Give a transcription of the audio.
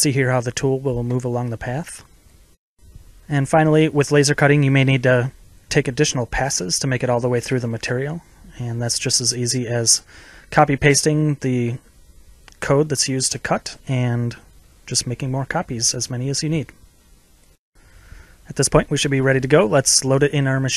See here how the tool will move along the path. And finally, with laser cutting, you may need to take additional passes to make it all the way through the material. And that's just as easy as copy-pasting the code that's used to cut and just making more copies, as many as you need. At this point, we should be ready to go. Let's load it in our machine.